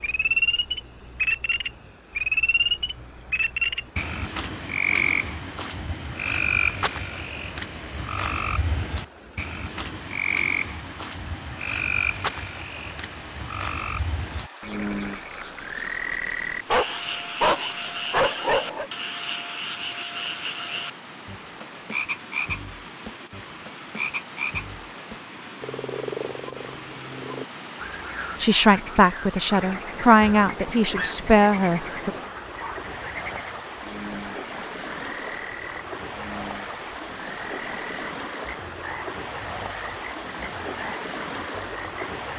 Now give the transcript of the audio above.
She shrank back with a shudder, crying out that he should spare her.